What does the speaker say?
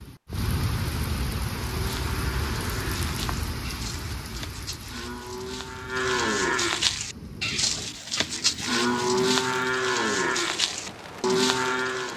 (no speech)